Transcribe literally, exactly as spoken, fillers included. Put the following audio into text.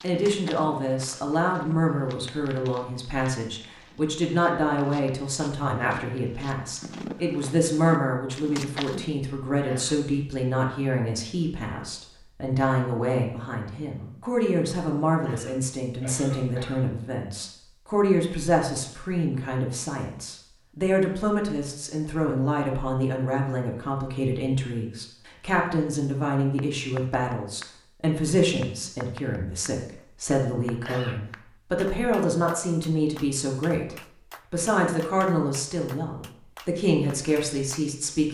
In addition to all this, a loud murmur was heard along his passage, which did not die away till some time after he had passed. It was this murmur which Louis the Fourteenth regretted so deeply not hearing as he passed, and dying away behind him. Courtiers have a marvelous instinct in scenting the turn of events. Courtiers possess a supreme kind of science. They are diplomatists in throwing light upon the unraveling of complicated intrigues, captains in divining the issue of battles, and physicians in curing the sick, said Louis Cohen. But the peril does not seem to me to be so great. Besides, the cardinal is still young. The king had scarcely ceased speaking